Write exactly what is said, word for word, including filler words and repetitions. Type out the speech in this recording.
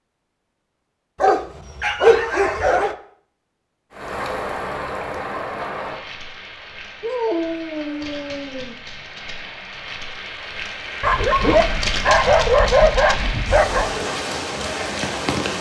(no speech)